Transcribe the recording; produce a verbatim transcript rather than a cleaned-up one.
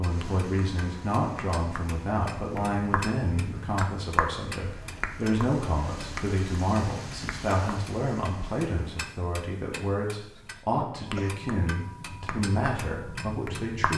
Employed reasoning is not drawn from without, but lying within the compass of our subject. There is no compass for thee to marvel, since thou hast learned on Plato's authority that words ought to be akin to the matter of which they treat.